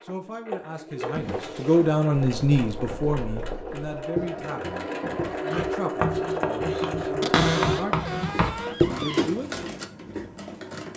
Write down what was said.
So if I were to ask His Highness to go down on his knees before me in that very tavern, in the metropolis, of course, in the marketplace, would you do it?